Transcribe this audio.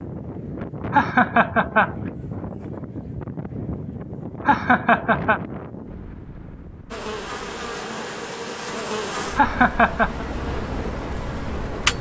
(no speech)